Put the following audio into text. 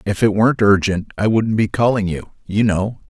If it weren't urgent, I wouldn't be calling you, you know.